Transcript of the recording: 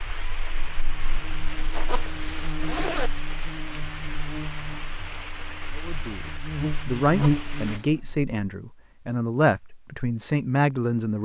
The right and the Gate St. Andrew, and on the left, between St. Magdalene's and the